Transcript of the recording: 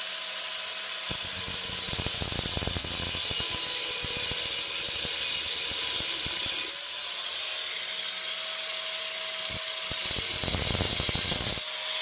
(no speech)